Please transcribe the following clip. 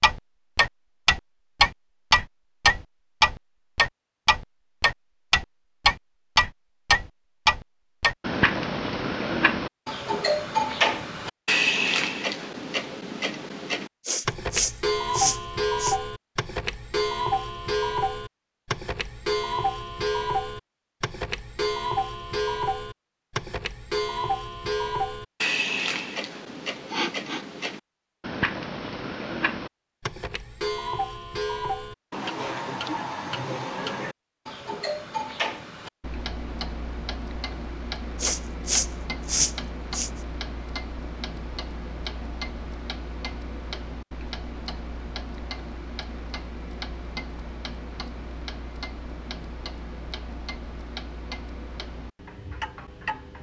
(no speech)